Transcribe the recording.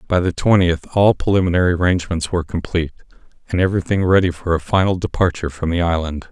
By the 20th, all preliminary arrangements were complete, and everything ready for a final departure from the island.